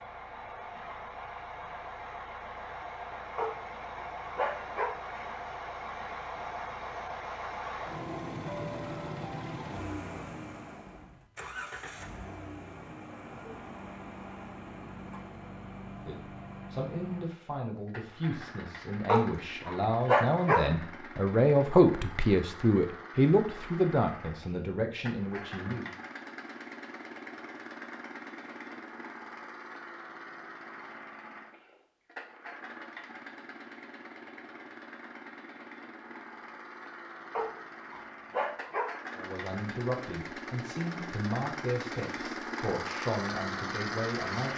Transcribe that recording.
Some indefinable diffuseness and anguish allows now and then a ray of hope to pierce through it. He looked through the darkness in the direction in which he moved. All was uninterrupted and seemed to mark their steps, for it shone on the gateway a night